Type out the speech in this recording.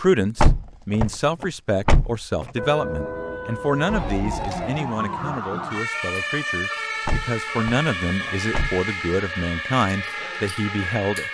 Prudence means self-respect or self-development, and for none of these is anyone accountable to his fellow creatures, because for none of them is it for the good of mankind that he be held